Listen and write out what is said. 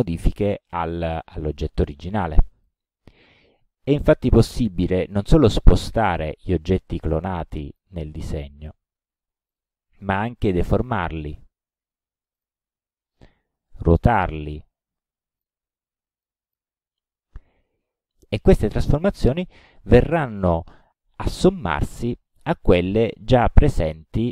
modifiche all'oggetto originale. È infatti possibile non solo spostare gli oggetti clonati nel disegno, ma anche deformarli, ruotarli. E queste trasformazioni verranno a sommarsi a quelle già presenti